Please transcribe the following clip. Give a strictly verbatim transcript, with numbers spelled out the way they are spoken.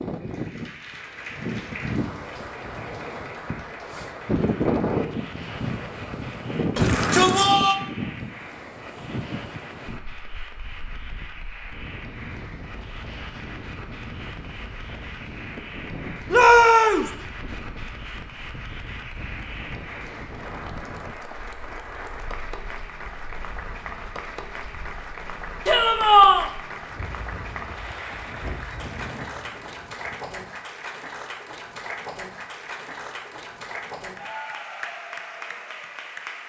Tomorrow! Lose! Kill them all!